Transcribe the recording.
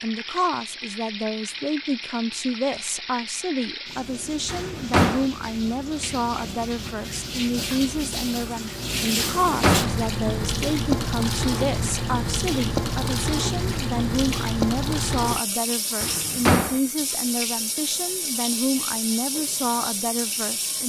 And the cause is that there has lately come to this, our city, a physician than whom I never saw a better versed in diseases and their remedies. And the cause is that there has lately come to this, our city, a physician than whom I never saw a better versed in diseases and their remedies. Than whom I never saw a better versed in